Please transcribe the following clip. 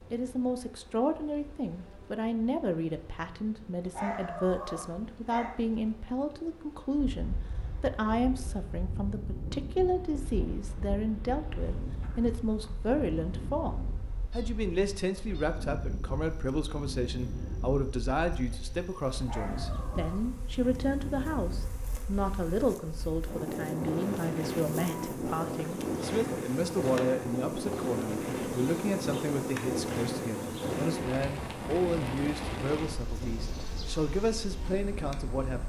It is the most extraordinary thing, but I never read a patent medicine advertisement without being impelled to the conclusion that I am suffering from the particular disease therein dealt with in its most virulent form. Had you been less tensely wrapped up in Comrade Preble's conversation, I would have desired you to step across and join us. Then she returned to the house, not a little consoled for the time being by this romantic parting. Smith and Mr. Waller in the opposite corner were looking at something with their heads close together. Honest man, all unused to verbal subtleties, shall give us his plain account of what happened.